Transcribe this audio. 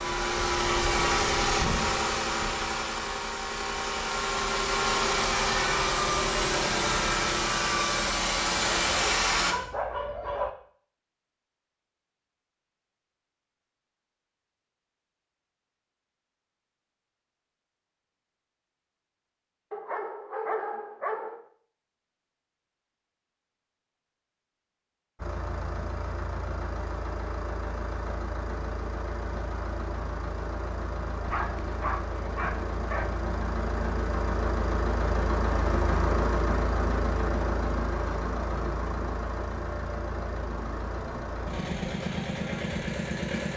(no speech)